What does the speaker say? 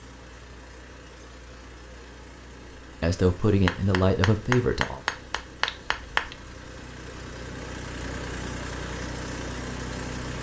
as though putting it in the light of a favor doll.